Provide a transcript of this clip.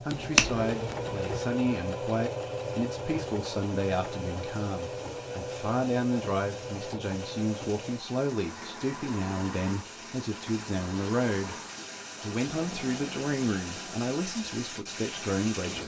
Countryside lay sunny and quiet in its peaceful Sunday afternoon calm, and far down the drive Mr. Jamieson was walking slowly, stooping now and then as if to examine the road. He went on through the drawing-room, and I listened to his footsteps growing gradually